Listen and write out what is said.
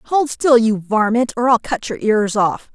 Hold still, you varmint, or I'll cut your ears off.